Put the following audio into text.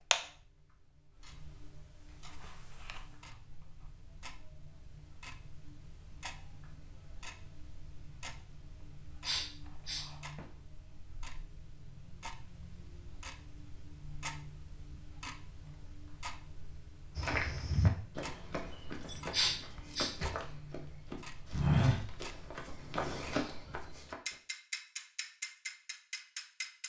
(no speech)